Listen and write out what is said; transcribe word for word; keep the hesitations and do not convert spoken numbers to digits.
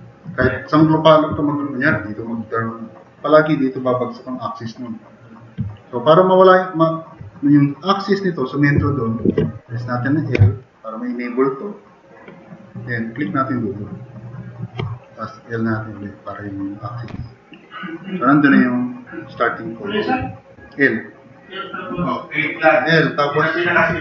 Kahit isang propellant ito mag-kunyari, dito mag-turn, palagi dito babagsak ang axis nun. So, para mawala ma, yung axis nito, sumentro doon, press natin ng L para ma-enable to. Then, click natin dito. Tapos, L natin ulit para yung axis. So, nandun na yung starting point. L. L. Tapos,